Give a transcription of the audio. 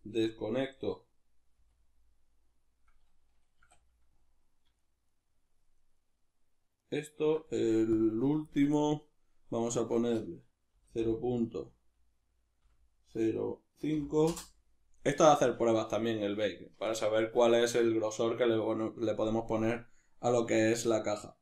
desconecto esto, el último vamos a ponerle 0.05. Esto de hacer pruebas también el bake, para saber cuál es el grosor que le podemos poner a lo que es la caja.